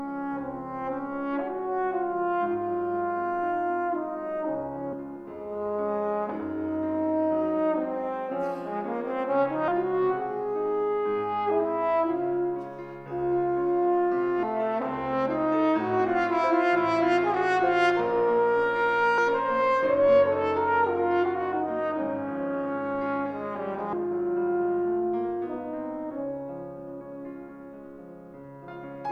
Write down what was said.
(no speech)